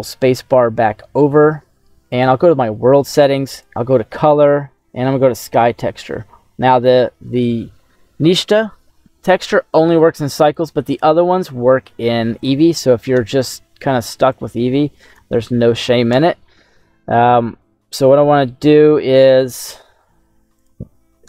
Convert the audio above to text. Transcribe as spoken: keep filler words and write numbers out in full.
space bar back over, and I'll go to my world settings. I'll go to color, and I'm gonna go to sky texture. Now the the Nishta texture only works in cycles, but the other ones work in Eevee. So if you're just kind of stuck with Eevee, there's no shame in it. Um, so what I want to do is